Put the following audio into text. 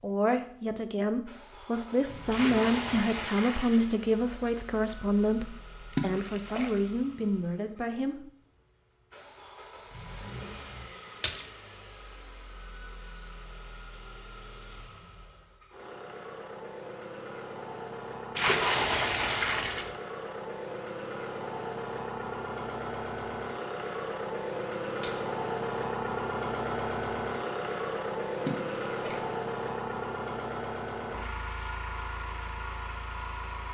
Or, yet again, was this some man who had come upon Mr. Gilverthwaite's correspondent and for some reason been murdered by him?